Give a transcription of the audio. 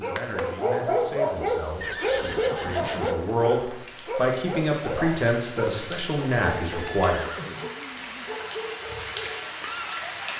energy and save themselves since the creation of the world by keeping up the pretense that a special knack is required.